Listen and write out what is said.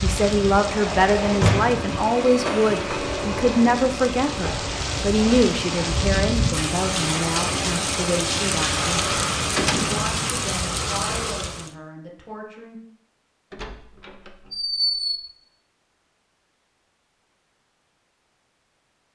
He said he loved her better than his life and always would, and could never forget her. But he knew she didn't care anything about him now, not the way she loved him. He watched again far away from her, and the torturing